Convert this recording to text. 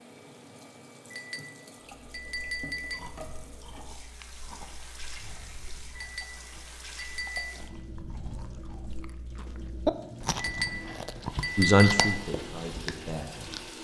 He's untruthful.